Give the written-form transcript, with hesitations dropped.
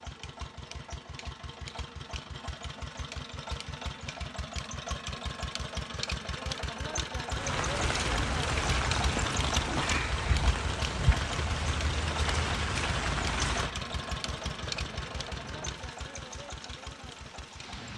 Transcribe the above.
(no speech)